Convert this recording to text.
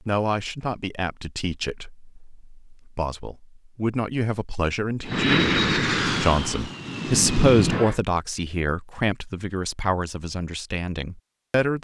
No, I should not be apt to teach it. Boswell. Would not you have a pleasure in teaching it? Johnson. His supposed orthodoxy here cramped the vigorous powers of his understanding. Better